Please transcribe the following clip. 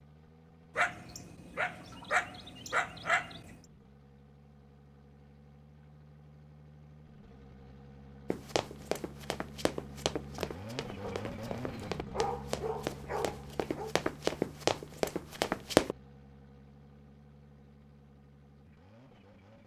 (no speech)